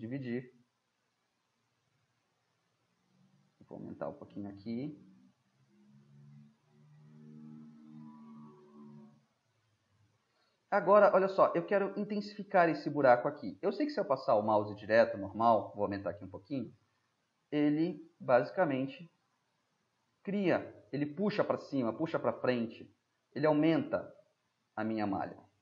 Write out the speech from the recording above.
dividir. Vou aumentar um pouquinho aqui. Agora, olha só, eu quero intensificar esse buraco aqui. Eu sei que se eu passar o mouse direto, normal, vou aumentar aqui um pouquinho, ele basicamente cria, ele puxa para cima, puxa para frente, ele aumenta a minha malha.